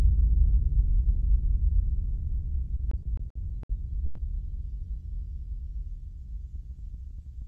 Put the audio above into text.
(no speech)